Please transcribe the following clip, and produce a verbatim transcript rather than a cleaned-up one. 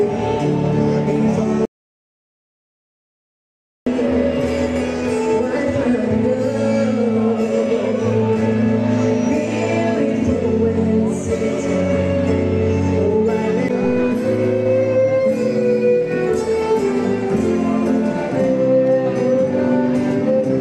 (no speech)